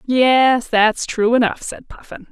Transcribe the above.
"Yes, that's true enough," said Puffin.